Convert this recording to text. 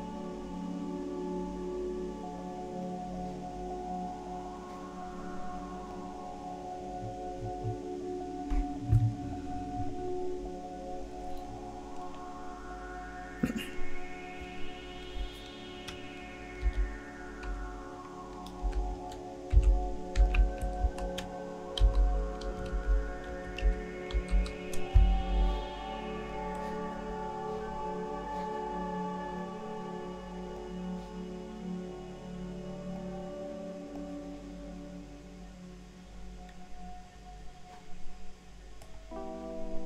(no speech)